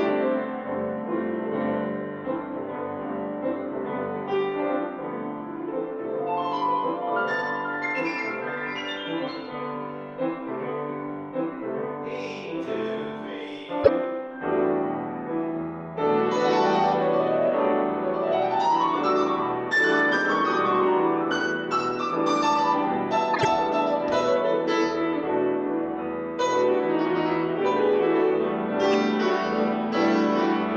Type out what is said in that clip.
(no speech)